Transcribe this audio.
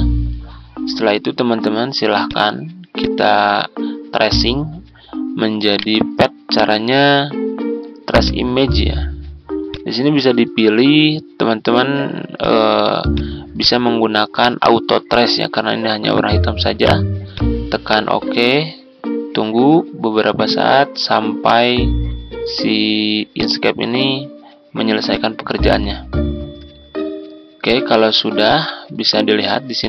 Setelah itu teman-teman silahkan kita tracing menjadi pet. Caranya trace image ya. Di sini bisa dipilih teman-teman bisa menggunakan auto trace ya, karena ini hanya warna hitam saja. Tekan OK, tunggu beberapa saat sampai si Inkscape ini menyelesaikan pekerjaannya. Oke, kalau sudah bisa dilihat di sini